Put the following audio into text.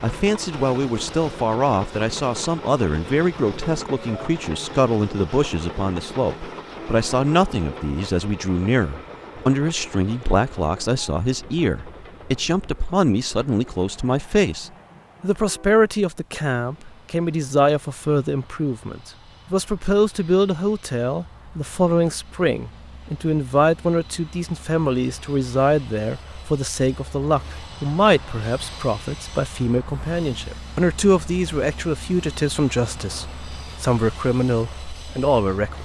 I fancied while we were still far off that I saw some other and very grotesque-looking creatures scuttle into the bushes upon the slope, but I saw nothing of these as we drew nearer. Under his stringy black locks I saw his ear. It jumped upon me suddenly close to my face. With the prosperity of the camp came a desire for further improvement. It was proposed to build a hotel the following spring, and to invite 1 or 2 decent families to reside there for the sake of the luck, who might perhaps profit by female companionship. 1 or 2 of these were actual fugitives from justice. Some were criminal, and all were reckless.